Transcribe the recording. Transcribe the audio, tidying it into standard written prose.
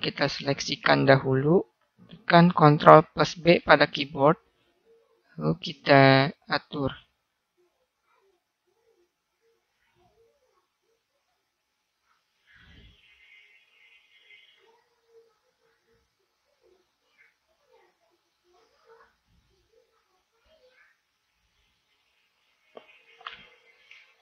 kita seleksikan dahulu. Tekan Ctrl plus B pada keyboard. Lalu kita atur.